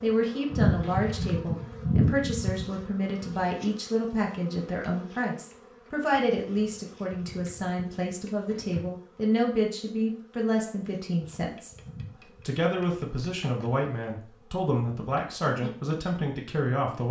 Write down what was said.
They were heaped on a large table, and purchasers were permitted to buy each little package at their own price, provided, at least according to a sign placed above the table, that no bid should be for less than 15 cents. Together with the position of the white man, told them that the black sergeant was attempting to carry off the